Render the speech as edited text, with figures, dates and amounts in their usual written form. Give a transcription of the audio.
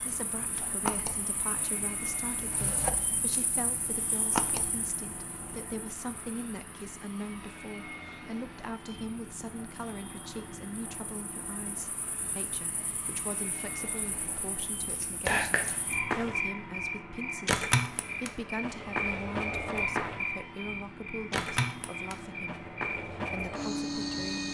This abrupt caress and departure rather startled her, for she felt with a girl's quick instinct that there was something in that kiss unknown before, and looked after him with sudden colour in her cheeks and new trouble in her eyes. Nature, which was inflexible in proportion to its negations, held him as with pincers. He'd begun to have no mind to force of her irrevocable love for him, and the consequent dream